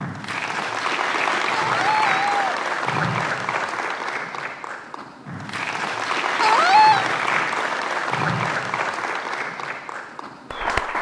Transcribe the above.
(no speech)